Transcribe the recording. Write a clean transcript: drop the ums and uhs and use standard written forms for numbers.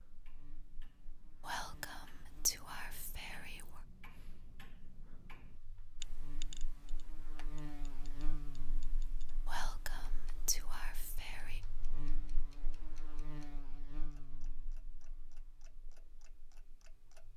Welcome to our fairy world. Welcome to our fairy.